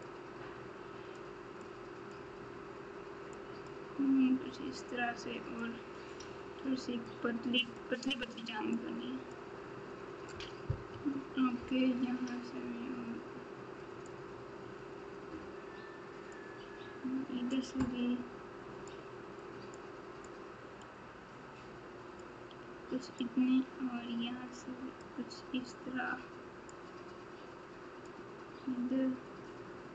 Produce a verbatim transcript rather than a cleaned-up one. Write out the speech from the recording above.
कुछ इस तरह से, और थोड़ी सी पतली पतली पतली जाम करनी है। ओके, यहाँ से मैं इधर से भी कुछ इतनी, और यहाँ से कुछ इस तरह इधर